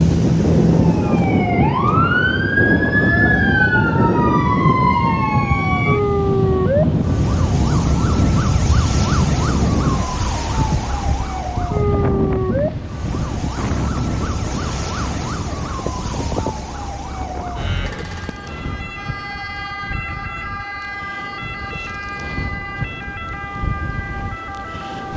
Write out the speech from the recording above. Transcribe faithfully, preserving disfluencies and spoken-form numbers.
(no speech)